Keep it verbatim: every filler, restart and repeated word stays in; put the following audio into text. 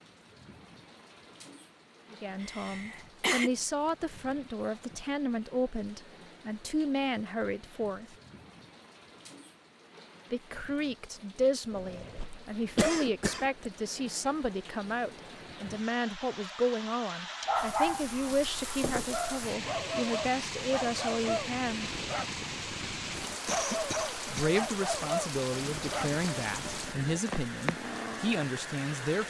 began Tom, when they saw the front door of the tenement opened, and two men hurried forth. They creaked dismally, and he fully expected to see somebody come out and demand what was going on. I think if you wish to keep out of trouble, you had best aid us all you can. Brave the responsibility of declaring that, in his opinion, he understands their